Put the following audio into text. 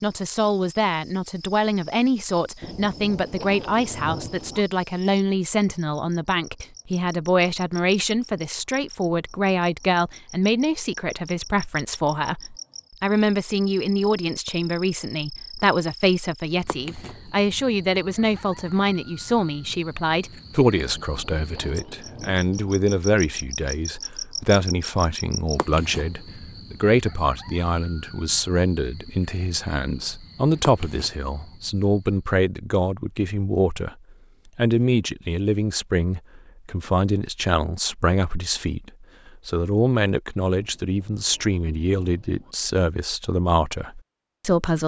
Not a soul was there, not a dwelling of any sort, nothing but the great ice-house that stood like a lonely sentinel on the bank. He had a boyish admiration for this straightforward, grey-eyed girl and made no secret of his preference for her. "I remember seeing you in the audience chamber recently. That was a facer for Yetive. I assure you that it was no fault of mine that you saw me," she replied. Claudius crossed over to it, and within a very few days, without any fighting or bloodshed, the greater part of the island was surrendered into his hands. On the top of this hill, St. Alban prayed that God would give him water, and immediately a living spring, confined in its channel, sprang up at his feet, so that all men acknowledged that even the stream had yielded its service to the martyr. Puzzled.